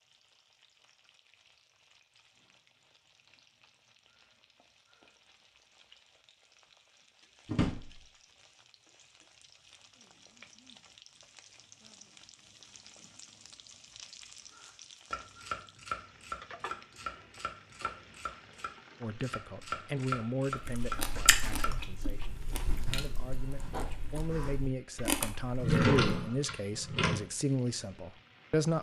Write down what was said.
More difficult, and we are more dependent on active sensation. The kind of argument which formerly made me accept Fontana's theory in this case is exceedingly simple. It does not